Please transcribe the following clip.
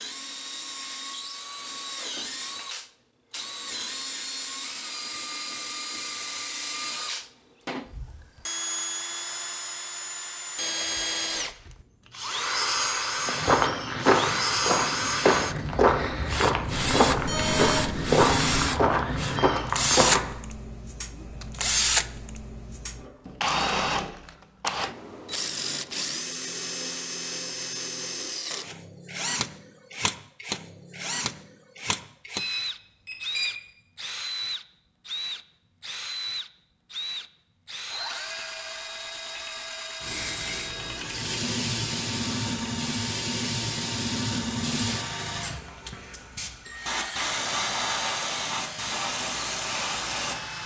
(no speech)